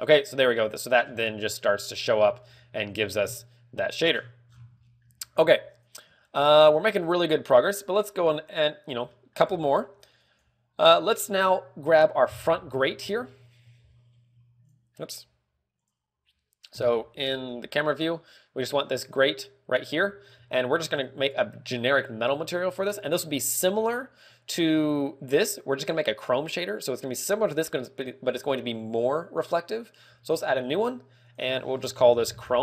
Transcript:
Okay, so there we go. So that then just starts to show up and gives us that shader. Okay, we're making really good progress, but let's go on and, you know, a couple more. Let's now grab our front grate here. Oops. So in the camera view, we just want this grate right here, and we're just going to make a generic metal material for this, and this will be similar to this. We're just going to make a chrome shader, so it's going to be similar to this, but it's going to be more reflective. So let's add a new one, and we'll just call this chrome.